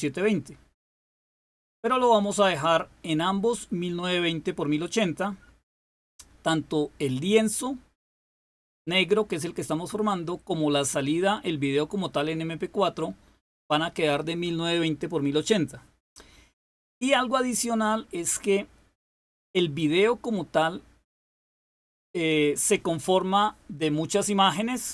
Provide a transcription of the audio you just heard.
720. Pero lo vamos a dejar en ambos 1920 por 1080. Tanto el lienzo negro, que es el que estamos formando, como la salida, el video como tal en MP4, van a quedar de 1920 por 1080. Y algo adicional es que el video como tal se conforma de muchas imágenes.